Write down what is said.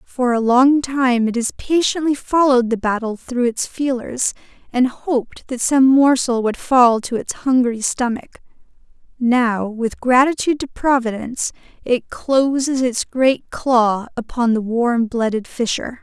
For a long time it has patiently followed the battle through its feelers and hoped that some morsel would fall to its hungry stomach. Now, with gratitude to Providence, it closes its great claw upon the warm-blooded fisher.